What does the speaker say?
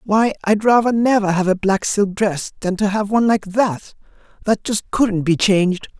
Why, I'd rather never have a black silk dress than to have one like that. That just couldn't be changed.